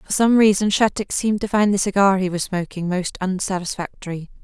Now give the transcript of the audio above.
For some reason, Shattuck seemed to find the cigar he was smoking most unsatisfactory.